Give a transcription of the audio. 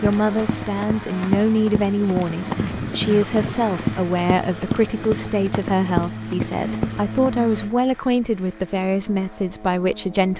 Your mother stands in no need of any warning. She is herself aware of the critical state of her health, he said. I thought I was well acquainted with the various methods by which a gentle